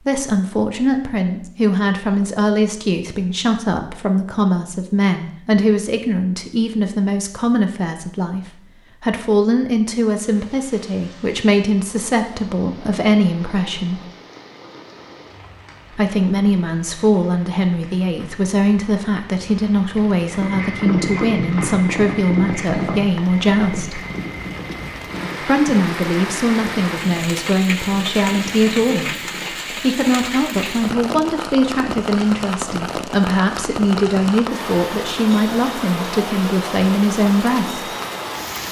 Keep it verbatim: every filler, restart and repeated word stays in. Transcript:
This unfortunate prince, who had from his earliest youth been shut up from the commerce of men, and who was ignorant even of the most common affairs of life, had fallen into a simplicity which made him susceptible of any impression. I think many a man's fall under Henry the Eighth was owing to the fact that he did not always allow the king to win in some trivial matter of game or joust. Brandon, I believe, saw nothing of Mary's growing partiality at all. He could not help but find her wonderfully attractive and interesting, and perhaps it needed only the thought that she might love him to kindle a flame in his own breast.